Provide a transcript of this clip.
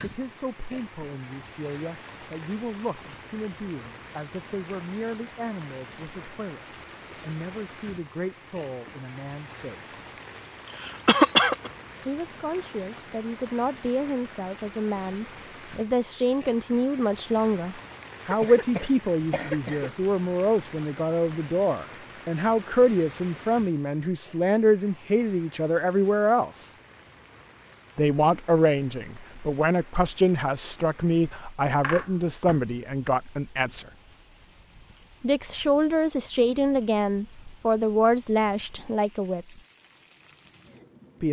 It is so painful in you, Celia, that you will look at human beings as if they were merely animals with a toilet, and never see the great soul in a man's face. He was conscious that he could not bear himself as a man if the strain continued much longer. How witty people used to be here who were morose when they got out of the door, and how courteous and friendly men who slandered and hated each other everywhere else. They want arranging, but when a question has struck me, I have written to somebody and got an answer. Dick's shoulders straightened again, for the words lashed like a whip.